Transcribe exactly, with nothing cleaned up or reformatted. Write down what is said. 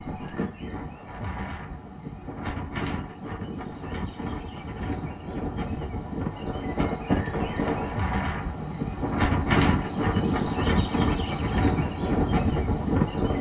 (no speech)